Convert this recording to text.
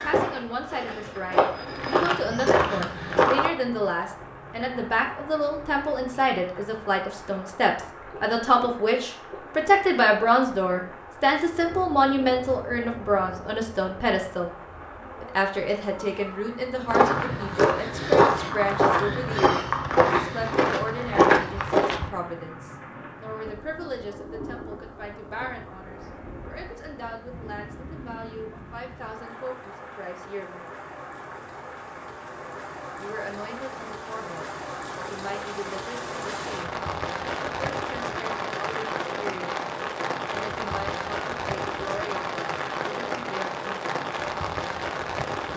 Passing on one side of the shrine, you go to another court, cleaner than the last, and at the back of the little temple inside it is a flight of stone steps, at the top of which, protected by a bronze door, stands a simple monumental urn of bronze on a stone pedestal. But after it had taken root in the hearts of the people and spread its branches over the earth, it was left to the ordinary agencies of Providence. Nor were the privileges of the temple confined to barren honors, for it was endowed with lands of the value of 5,000 copies of rice yearly. You were anointed on the forehead, that you might be delivered from the shame which the first transferred technology experienced, and that you might contemplate the glory of God with an unveiled countenance.